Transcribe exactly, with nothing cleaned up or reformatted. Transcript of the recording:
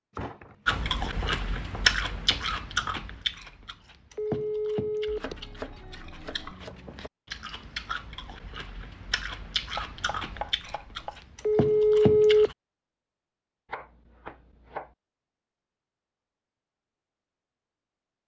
(no speech)